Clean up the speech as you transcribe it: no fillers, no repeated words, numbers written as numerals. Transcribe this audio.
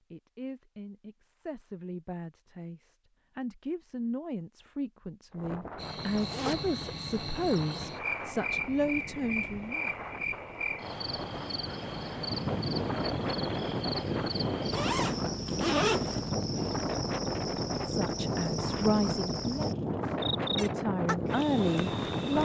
It is in excessively bad taste, and gives annoyance frequently, as others suppose such low-toned remarks. Such as rising late, retiring early,